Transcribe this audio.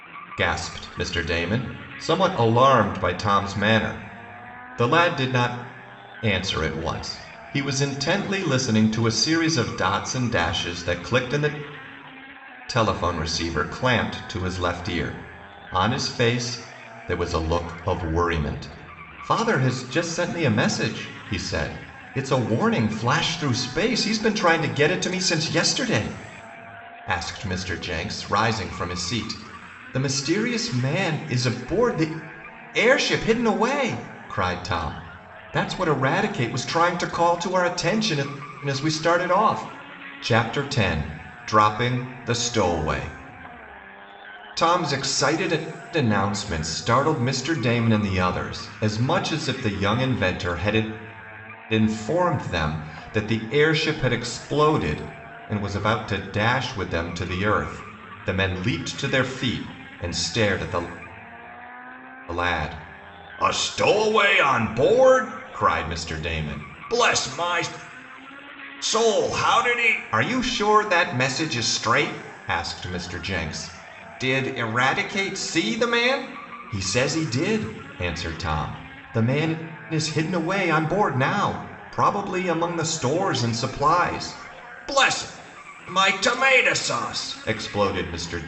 gasped Mr. Damon, somewhat alarmed by Tom's manner. The lad did not answer at once. He was intently listening to a series of dots and dashes that clicked in the telephone receiver clamped to his left ear. On his face, there was a look of worriment. "Father has just sent me a message," he said. "It's a warning flashed through space. He's been trying to get it to me since yesterday," asked Mr. Jenks, rising from his seat. "The mysterious man is aboard the airship hidden away," cried Tom. "That's what Eradicate was trying to call to our attention as we started off." Chapter 10. Dropping the Stowaway. Tom's excited announcement startled Mr. Damon and the others, as much as if the young inventor had informed them that the airship had exploded and was about to dash with them to the earth. The men leaped to their feet and stared at the lad. "A stowaway on board?" cried Mr. Damon. "Bless my soul, how did he—" "Are you sure that message is straight?" asked Mr. Jenks. "Did Eradicate see the man?" "He says he did," answered Tom. "The man is hidden away on board now, probably among the stores and supplies." "Bless my tomato sauce!" exploded Mr.